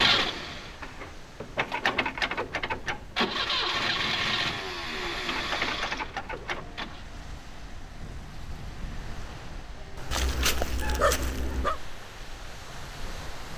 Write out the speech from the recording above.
(no speech)